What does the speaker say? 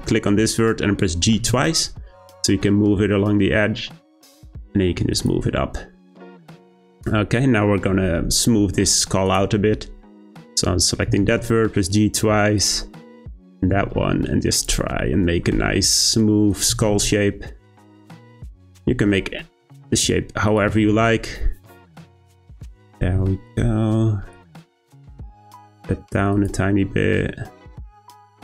click on this word and press G twice, so you can move it along the edge, and then you can just move it up. Okay, now we're gonna smooth this skull out a bit. So I'm selecting that word, press G twice, and that one, and just try and make a nice smooth skull shape. You can make the shape however you like. There we go. That down a tiny bit.